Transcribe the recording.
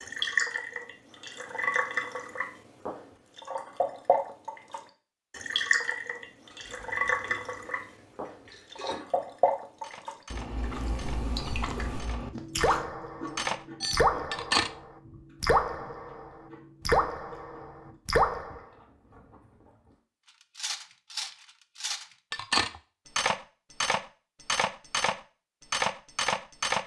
(no speech)